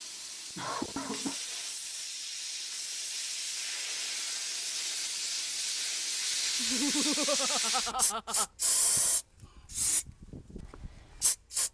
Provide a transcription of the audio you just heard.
(no speech)